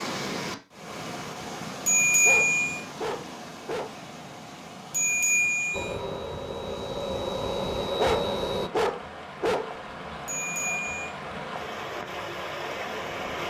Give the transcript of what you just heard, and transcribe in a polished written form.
(no speech)